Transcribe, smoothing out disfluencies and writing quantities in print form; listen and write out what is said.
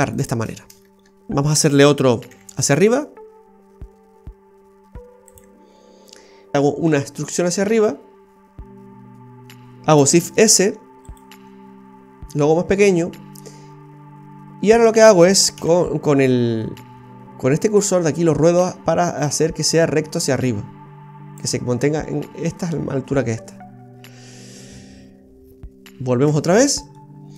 de esta manera. Vamos a hacerle otro hacia arriba. Hago una instrucción hacia arriba. Hago Shift S. Lo hago más pequeño. Y ahora lo que hago es con este cursor de aquí lo ruedo para hacer que sea recto hacia arriba. Que se mantenga en esta altura que esta. Volvemos otra vez.